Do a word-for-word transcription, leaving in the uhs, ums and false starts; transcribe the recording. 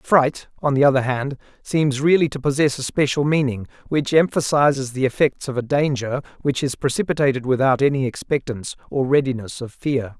Fright, on the other hand, seems really to possess a special meaning, which emphasizes the effects of a danger which is precipitated without any expectance or readiness of fear.